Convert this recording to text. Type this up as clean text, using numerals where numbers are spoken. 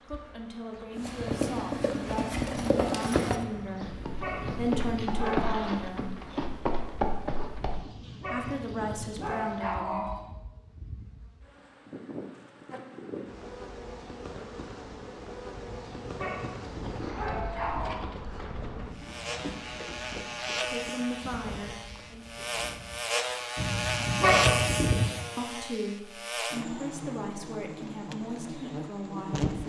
Cook until a grain feels soft and rise into a round cylinder, then turn into a colander. After the rice has browned a take from the fire. Off 2. Place the rice where it can have moist heat for a while.